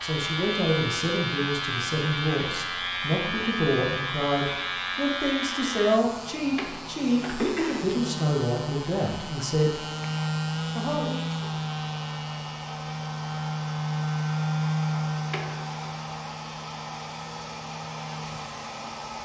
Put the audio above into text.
So she went over the 7 hills to the 7 dwarfs, knocked at the door, and cried, "Got things to sell? Cheap, cheap!" Little Snow white looked out, and said, "Oh!"